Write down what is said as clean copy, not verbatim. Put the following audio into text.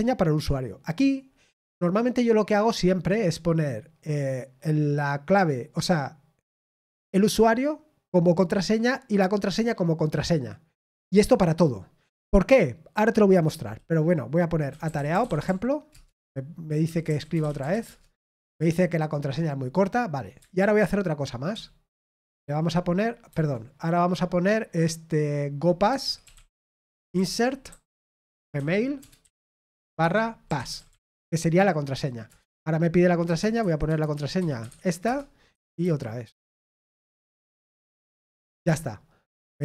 para el usuario. Aquí, normalmente yo lo que hago siempre es poner la clave, o sea, el usuario como contraseña y la contraseña como contraseña. Y esto para todo. ¿Por qué? Ahora te lo voy a mostrar. Pero bueno, voy a poner atareado, por ejemplo. Me dice que escriba otra vez. Me dice que la contraseña es muy corta. Vale. Y ahora voy a hacer otra cosa más. Le vamos a poner, perdón, ahora vamos a poner GoPass insert gmail /pass, que sería la contraseña. Ahora me pide la contraseña, voy a poner la contraseña esta y otra vez. Ya está.